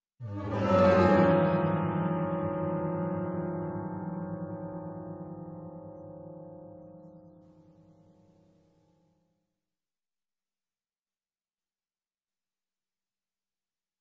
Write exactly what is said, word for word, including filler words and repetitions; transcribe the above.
(no speech)